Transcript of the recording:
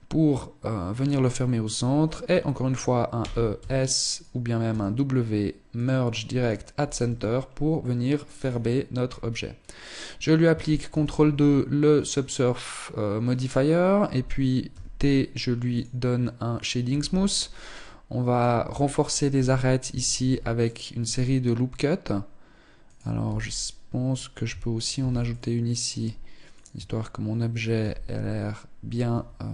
pour venir le fermer au centre, et encore une fois un ES ou bien même un W merge direct at center pour venir fermer notre objet. Je lui applique CTRL 2 le subsurf modifier, et puis T, je lui donne un shading smooth. On va renforcer les arêtes ici avec une série de loop cuts. Alors je pense que je peux aussi en ajouter une ici, histoire que mon objet ait l'air bien